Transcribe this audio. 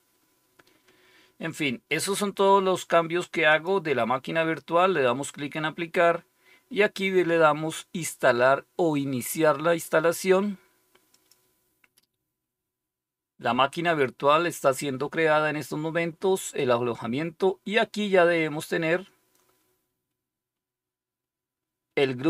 En fin, esos son todos los cambios que hago de la máquina virtual. Le damos clic en aplicar y aquí le damos instalar o iniciar la instalación. La máquina virtual está siendo creada en estos momentos, el alojamiento, y aquí ya debemos tener el grupo